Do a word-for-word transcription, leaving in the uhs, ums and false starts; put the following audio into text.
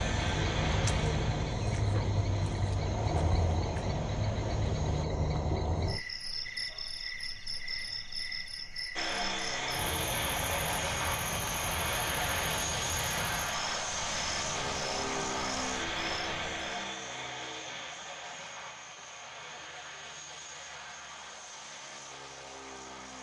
(no speech)